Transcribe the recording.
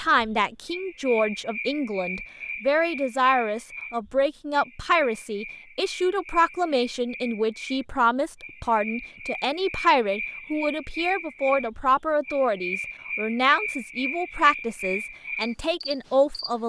time that King George of England, very desirous of breaking up piracy, issued a proclamation in which he promised pardon to any pirate who would appear before the proper authorities, renounce his evil practices, and take an oath of